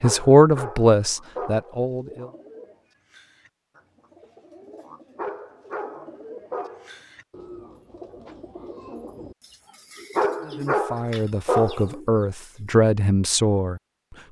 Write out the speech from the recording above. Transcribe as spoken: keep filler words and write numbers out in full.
His hoard of bliss, that old ill... In fire the folk of earth dread him sore.